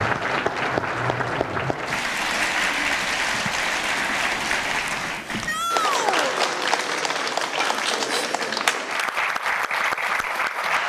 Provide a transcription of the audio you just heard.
(no speech)